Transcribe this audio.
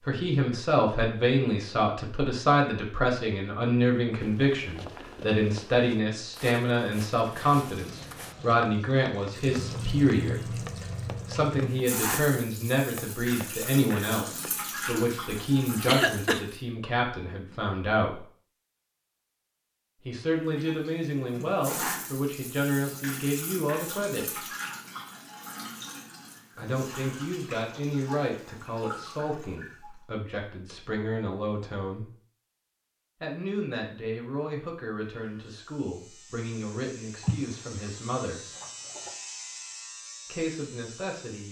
for he himself had vainly sought to put aside the depressing and unnerving conviction that in steadiness, stamina, and self-confidence, Rodney Grant was his superior, something he had determined never to breathe to anyone else, but which the keen judgment of the team captain had found out. He certainly did amazingly well, for which he generously gave you all the credit. I don't think you've got any right to call it sulking, objected Springer in a low tone. At noon that day, Roy Hooker returned to school, bringing a written excuse from his mother. Case of necessity,